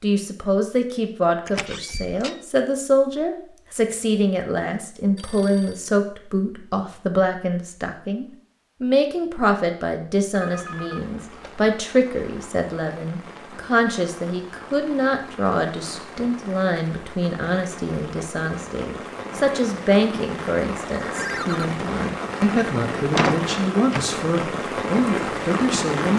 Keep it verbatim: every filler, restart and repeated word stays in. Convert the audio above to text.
"Do you suppose they keep vodka for sale?" said the soldier, succeeding at last in pulling the soaked boot off the blackened stocking. "Making profit by dishonest means, by trickery," said Levin, conscious that he could not draw a distinct line between honesty and dishonesty, "such as banking, for instance," he went on. "I have not heard it mentioned once for oh, ever so long